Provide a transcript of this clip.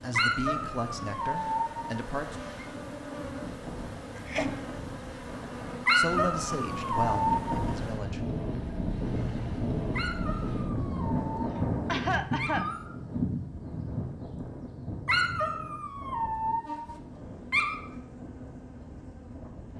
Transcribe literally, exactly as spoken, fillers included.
As the bee collects nectar and departs, so let a sage dwell in his village.